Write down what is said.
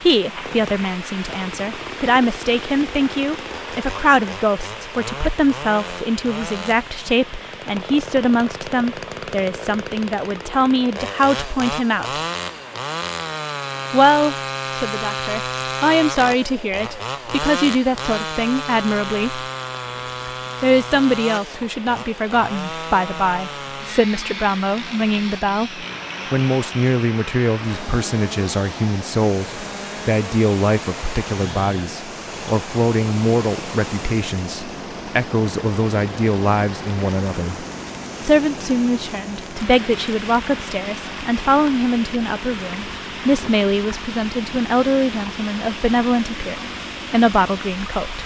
He, the other man seemed to answer. Could I mistake him, think you? If a crowd of ghosts were to put themselves into his exact shape, and he stood amongst them, there is something that would tell me how to point him out. Well, said the doctor, I am sorry to hear it, because you do that sort of thing admirably. There is somebody else who should not be forgotten, by the by, said Mr. Brownlow, ringing the bell. When most nearly material of these personages are human souls, the ideal life of particular bodies, or floating mortal reputations, echoes of those ideal lives in one another. The servant soon returned, to beg that she would walk upstairs, and following him into an upper room, Miss Maylie was presented to an elderly gentleman of benevolent appearance, in a bottle-green coat.